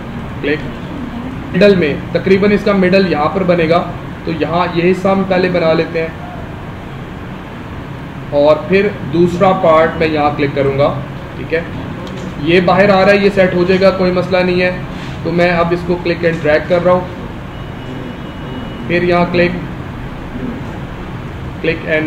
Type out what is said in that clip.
Click. Middle में तकरीबन इसका मिडल यहाँ पर बनेगा, तो यहाँ ये हिस्सा हम पहले बना लेते हैं और फिर दूसरा पार्ट मैं यहाँ क्लिक करूँगा। ठीक है, ये बाहर आ रहा है, ये सेट हो जाएगा, कोई मसला नहीं है। तो मैं अब इसको क्लिक एंड ड्रैग कर रहा हूँ, फिर यहाँ क्लिक एंड